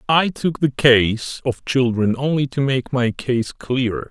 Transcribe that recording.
I took the case of children only to make my case clearer.